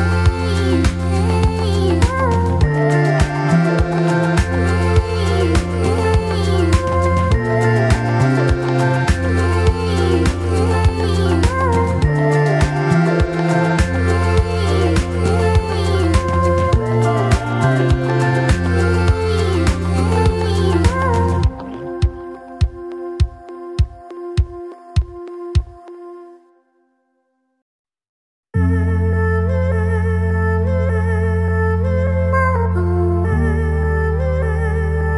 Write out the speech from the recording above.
(no speech)